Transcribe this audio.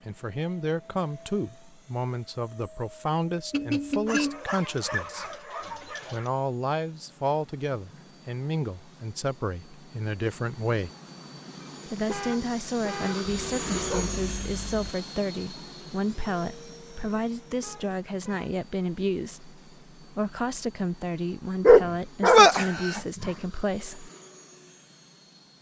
And for him there come, too, moments of the profoundest and fullest consciousness, when all lives fall together and mingle and separate in a different way. The best antisoric under these circumstances is sulphur 30, 1 pellet, provided this drug has not yet been abused, or causticum 30, 1 pellet, if such an abuse has taken place.